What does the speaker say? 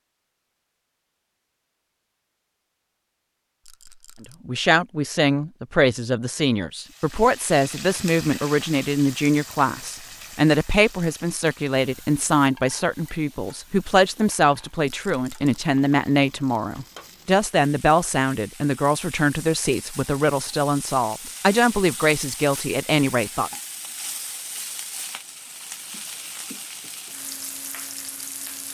We shout, we sing the praises of the seniors. Report says that this movement originated in the junior class, and that a paper has been circulated and signed by certain pupils who pledged themselves to play truant and attend the matinee tomorrow. Just then the bell sounded, and the girls returned to their seats with the riddle still unsolved. I don't believe Grace is guilty, at any rate, thought.